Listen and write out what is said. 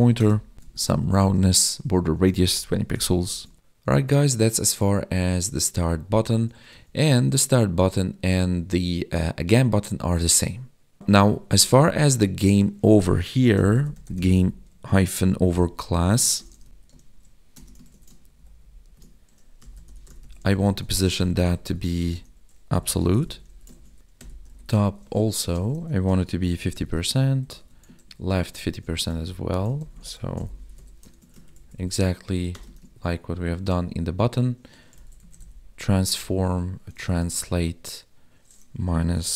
pointer, some roundness, border radius 20 pixels. Alright guys, that's as far as the start button, and the start button and the again button are the same. Now as far as the game over here, game-over class, I want to position that to be absolute. Top also, I want it to be 50%, left 50% as well. So exactly like what we have done in the button. Transform, translate, minus